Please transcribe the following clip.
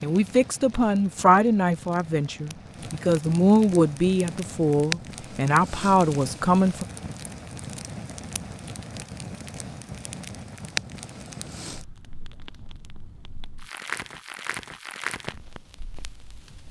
And we fixed upon Friday night for our venture because the moon would be at the full and our powder was coming from.